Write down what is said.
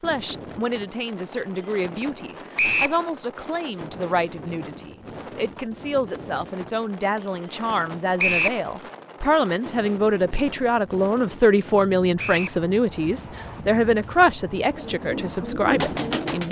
Flesh, when it attains a certain degree of beauty, has almost a claim to the right of nudity. It conceals itself in its own dazzling charms as in a veil. Parliament having voted a patriotic loan of 34 million francs of annuities, there had been a crush at the Exchequer to subscribe it.